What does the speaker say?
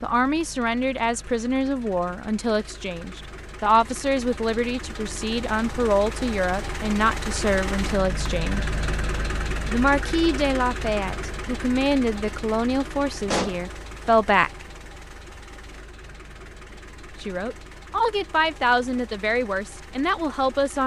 The Army surrendered as prisoners of war until exchanged, the officers with liberty to proceed on parole to Europe and not to serve until exchanged. The Marquis de Lafayette, who commanded the colonial forces here, fell back. She wrote, "I'll get 5,000 at the very worst, and that will help us on